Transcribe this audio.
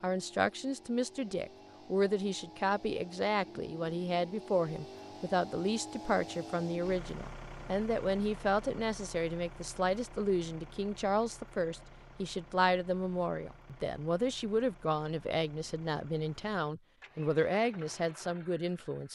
Our instructions to Mr. Dick were that he should copy exactly what he had before him without the least departure from the original, and that when he felt it necessary to make the slightest allusion to King Charles I, he should fly to the memorial. Then, whether she would have gone if Agnes had not been in town, and whether Agnes had some good influence